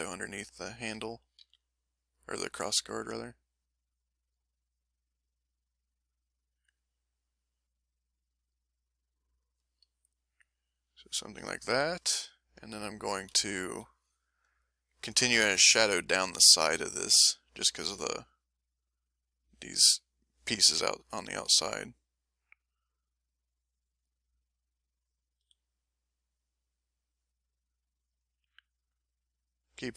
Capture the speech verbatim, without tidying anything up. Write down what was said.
underneath the handle, or the cross guard rather. So something like that, and then I'm going to continue as shadow down the side of this, just because of the these pieces out on the outside. Keep